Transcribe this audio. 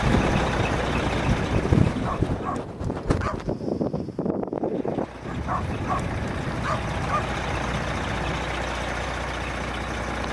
(no speech)